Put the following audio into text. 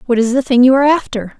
What is the thing you are after?